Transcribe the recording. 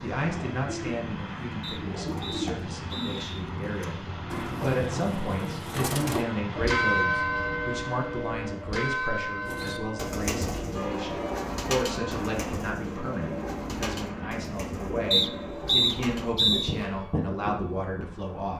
The ice did not stand inconspicuously to the surface of the negotiated area, but at some points it moved down in great lobes, which marked the lines of graze pressure as well as the graze accumulation. Of course, such a lake could not be permanent, because when the ice melted away, it again opened the channel and allowed the water to flow off.